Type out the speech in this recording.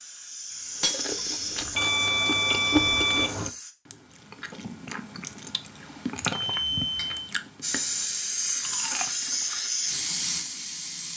(no speech)